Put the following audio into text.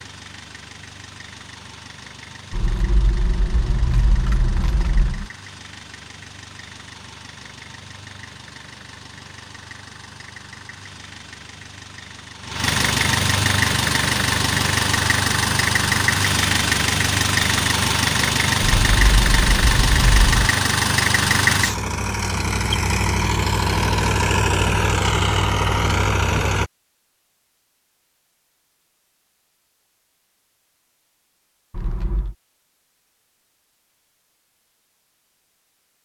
(no speech)